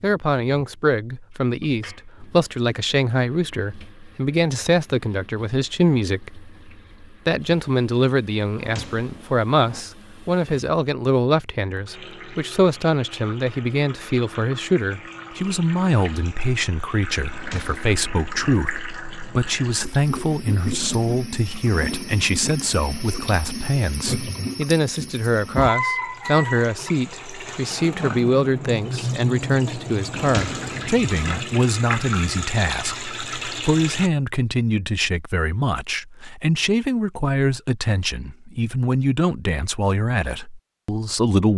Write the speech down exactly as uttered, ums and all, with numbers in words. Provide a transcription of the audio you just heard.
Thereupon a young sprig, from the east, blustered like a Shanghai rooster, and began to sass the conductor with his chin music. That gentleman delivered the young aspirant for a muss, one of his elegant little left-handers, which so astonished him that he began to feel for his shooter. She was a mild and patient creature, if her face spoke truth, but she was thankful in her soul to hear it, and she said so with clasped hands. He then assisted her across, found her a seat, received her bewildered thanks, and returned to his car. Shaving was not an easy task, for his hand continued to shake very much, and shaving requires attention, even when you don't dance while you're at it. A little